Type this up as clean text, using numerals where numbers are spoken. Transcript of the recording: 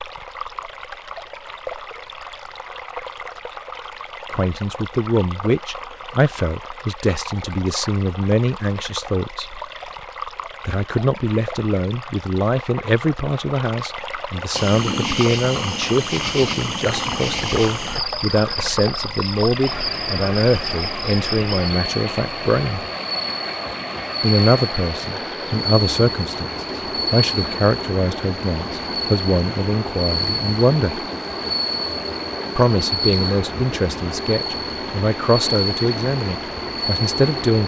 Acquaintance with the room, which, I felt, was destined to be the scene of many anxious thoughts. That I could not be left alone, with life in every part of the house, and the sound of the piano and cheerful talking just across the door, without the sense of the morbid and unearthly entering my matter-of-fact brain. In another person, in other circumstances, I should have characterized her glance as one of inquiry and wonder. Promise of being a most interesting sketch, and I crossed over to examine it, but instead of doing